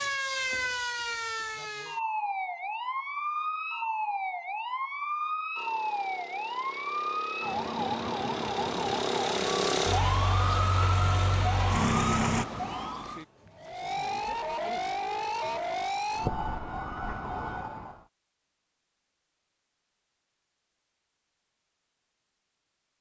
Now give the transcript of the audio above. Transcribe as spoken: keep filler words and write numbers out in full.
(no speech)